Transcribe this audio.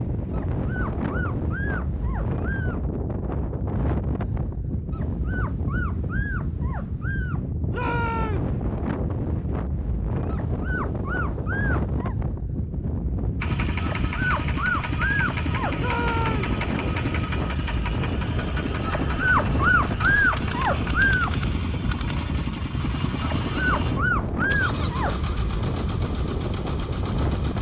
(no speech)